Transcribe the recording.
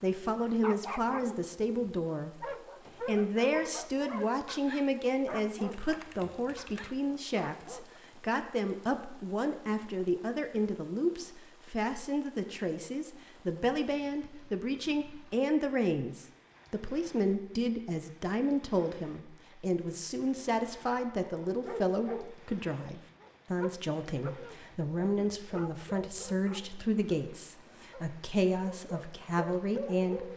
They followed him as far as the stable door, and there stood watching him again as he put the horse between the shafts, got them up one after the other into the loops, fastened the traces, the belly band, the breeching, and the reins. The policeman did as Diamond told him, and was soon satisfied that the little fellow could drive. Hans jolting. The remnants from the front surged through the gates. A chaos of cavalry and